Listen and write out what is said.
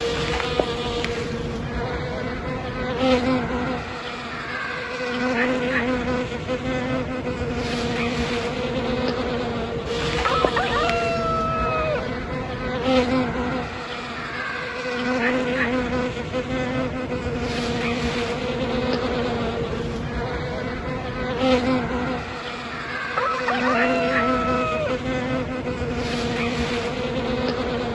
(no speech)